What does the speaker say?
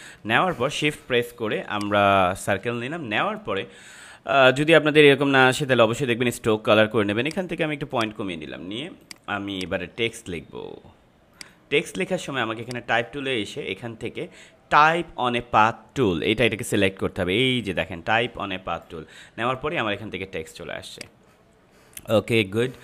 নেওয়ার পর shift press করে আমরা সার্কেল নিলাম। নেওয়ার পরে যদি আপনাদের এরকম না আসে তাহলে অবশ্যই দেখবেন স্ট্রোক কালার করে নেবেন। এখান থেকে আমি একটু পয়েন্ট কমিয়ে নিলাম, নিয়ে আমি এবারে টেক্সট লিখব। টেক্সট লেখার সময় আমাকে এখানে টাইপ টুলে এসে এখান থেকে টাইপ অন এ পাথ টুল এটাকে সিলেক্ট করতে হবে। এই যে দেখেন টাইপ অন এ পাথ টুল নেওয়ার পরে আমার এখান থেকে টেক্সট চলে আসছে। ওকে, গুড।